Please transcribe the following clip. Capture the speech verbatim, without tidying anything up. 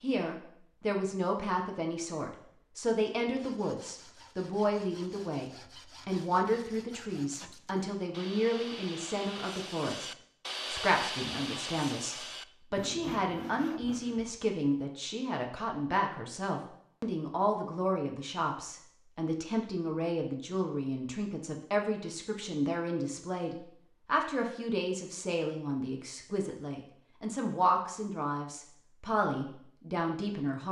Here, there was no path of any sort, so they entered the woods, the boy leading the way, and wandered through the trees until they were nearly in the center of the forest. Scraps didn't understand this, but she had an uneasy misgiving that she had a cotton back herself. Finding all the glory of the shops, and the tempting array of the jewelry and trinkets of every description therein displayed, after a few days of sailing on the exquisite lake, and some walks and drives, Polly, down deep in her heart,